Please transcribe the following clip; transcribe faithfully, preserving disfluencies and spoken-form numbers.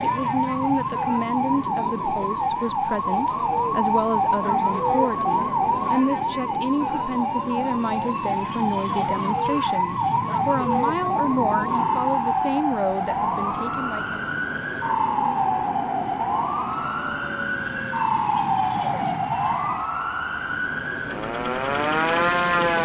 It was known that the commandant of the post was present, as well as others in authority, and this checked any propensity there might have been for noisy demonstration. For a mile or more he followed the same road that had been taken by him.